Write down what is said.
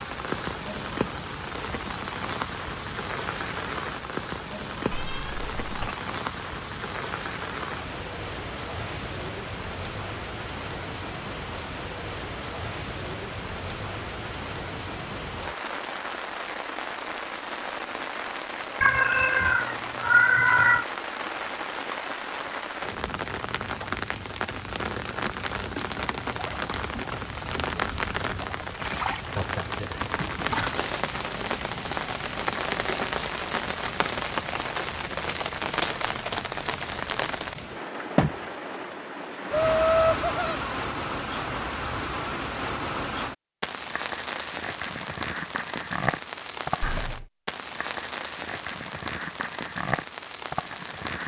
(no speech)